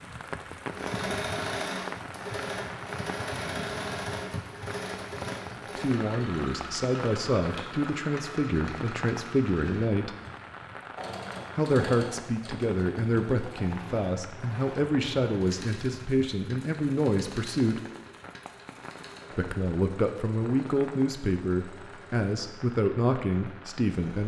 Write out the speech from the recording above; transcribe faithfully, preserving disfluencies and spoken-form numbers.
Two wanderers, side by side, through the transfigured and transfiguring night. How their hearts beat together and their breath came fast, and how every shadow was anticipation and every noise pursuit. Bicknell looked up from a week-old newspaper as, without knocking, Stephen entered.